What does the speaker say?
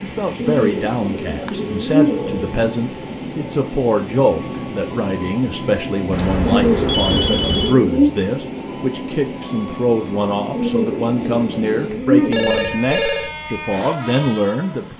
He felt very downcast and said to the peasant, "It's a poor joke that riding, especially when one lights upon such a brute as this, which kicks and throws one off so that one comes near to breaking one's neck, to Fogg then learned that the